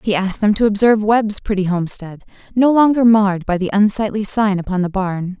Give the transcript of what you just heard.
He asked them to observe Webb's pretty homestead, no longer marred by the unsightly sign upon the barn.